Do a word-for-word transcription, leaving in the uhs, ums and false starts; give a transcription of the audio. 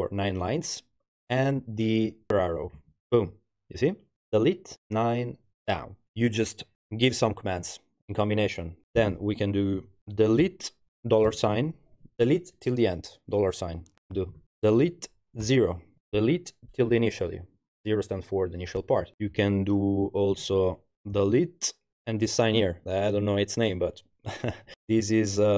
nine lines and the arrow. Boom. You see? Delete nine down. You just give some commands in combination. Then we can do delete dollar sign, delete till the end, dollar sign. Do delete zero, delete till the initially. Zero stands for the initial part. You can do also delete and this sign here. I don't know its name, but this is uh,